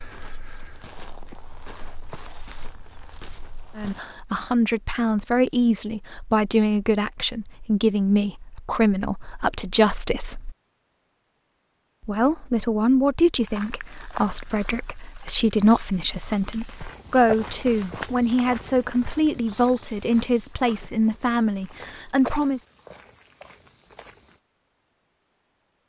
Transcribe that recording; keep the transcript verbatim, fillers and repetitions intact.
Earn a hundred pounds very easily by doing a good action in giving me, a criminal, up to justice." "Well, little one, what did you think?" asked Frederick, as she did not finish her sentence. Go, too, when he had so completely vaulted into his place in the family, and promised